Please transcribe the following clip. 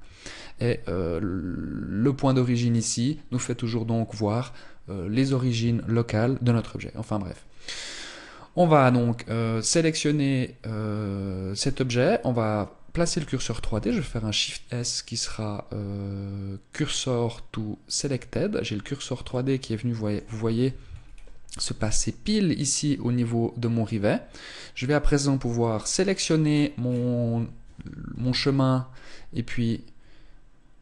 Et le point d'origine ici nous fait toujours donc voir les origines locales de notre objet. Enfin bref. On va donc sélectionner cet objet, on va placer le curseur 3D, je vais faire un Shift S qui sera Cursor to Selected. J'ai le curseur 3D qui est venu, vous voyez, se passer pile ici au niveau de mon rivet. Je vais à présent pouvoir sélectionner mon chemin et puis